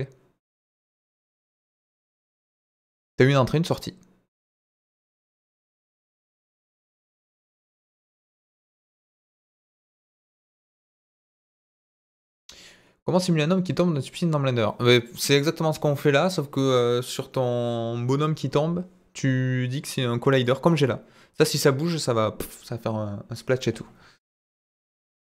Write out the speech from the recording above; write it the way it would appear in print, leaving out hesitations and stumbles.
T'as une entrée, une sortie. Comment simuler un homme qui tombe dans une piscine dans Blender? C'est exactement ce qu'on fait là, sauf que sur ton bonhomme qui tombe, tu dis que c'est un collider comme j'ai là. Ça, si ça bouge, ça va faire un splash et tout.